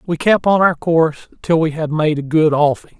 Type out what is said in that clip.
We kept on our course till we had made a good offing.